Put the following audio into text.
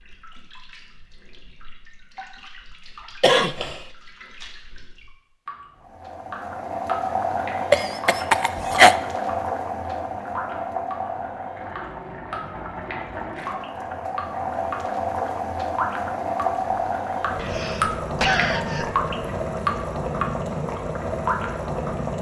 (no speech)